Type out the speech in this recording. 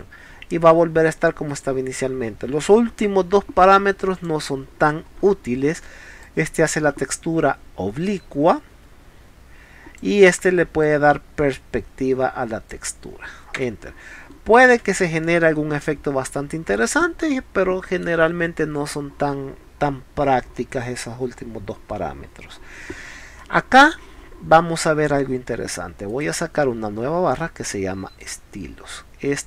y va a volver a estar como estaba inicialmente. Los últimos dos parámetros no son tan útiles. Este hace la textura oblicua y este le puede dar perspectiva a la textura. Enter. Puede que se genere algún efecto bastante interesante, pero generalmente no son tan prácticas esos últimos dos parámetros. Acá vamos a ver algo interesante. Voy a sacar una nueva barra que se llama estilos.